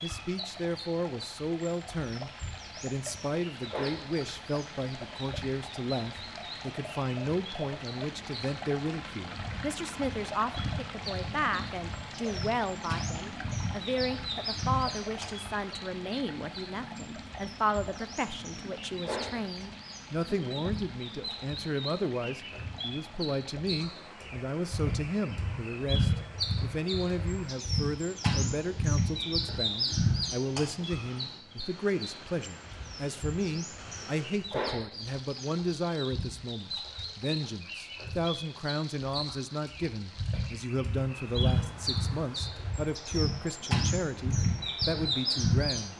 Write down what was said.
His speech, therefore, was so well turned that in spite of the great wish felt by the courtiers to laugh, they could find no point on which to vent their ridicule. Mr. Smithers offered to kick the boy back and do well by him, averring that the father wished his son to remain where he left him and follow the profession to which he was trained. Nothing warranted me to answer him otherwise. He was polite to me, and I was so to him. For the rest, if any one of you have further or better counsel to expound, I will listen to him with the greatest pleasure. As for me, I hate the court and have but one desire at this moment, vengeance. 1,000 crowns in alms is not given, as you have done for the last 6 months, out of pure Christian charity. That would be too grand.